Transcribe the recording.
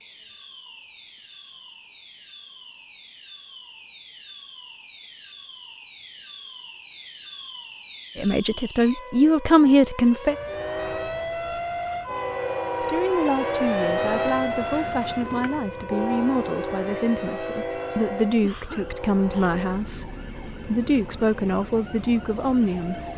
Major Tifto, you have come here to confess. During the last 2 years, I've allowed the whole fashion of my life to be remodelled by this intimacy that the Duke took to coming to my house. The Duke spoken of was the Duke of Omnium,